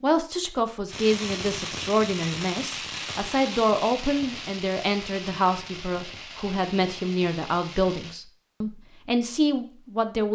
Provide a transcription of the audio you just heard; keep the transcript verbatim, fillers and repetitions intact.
While Chichikov was gazing at this extraordinary mess, a side door opened, and there entered the housekeeper who had met him near the outbuildings. "And see what there will